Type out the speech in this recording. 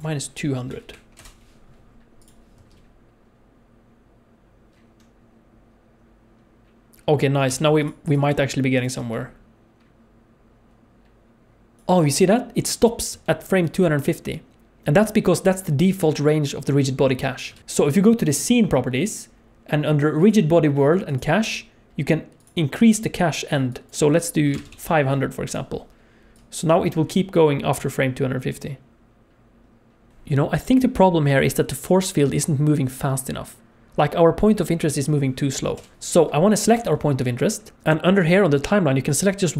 minus 200. Okay, nice. Now we might actually be getting somewhere. Oh, you see that? It stops at frame 250. And that's because that's the default range of the rigid body cache. So if you go to the scene properties and under rigid body world and cache, you can increase the cache end. So let's do 500, for example. So now it will keep going after frame 250. You know, I think the problem here is that the force field isn't moving fast enough. Like our point of interest is moving too slow. So I want to select our point of interest, and under here on the timeline, you can select just